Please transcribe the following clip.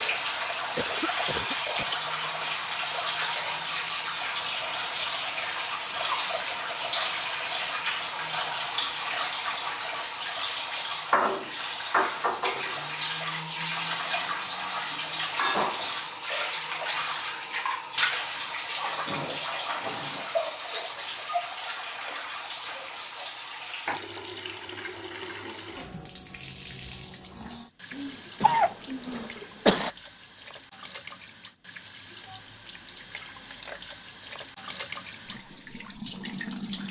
(no speech)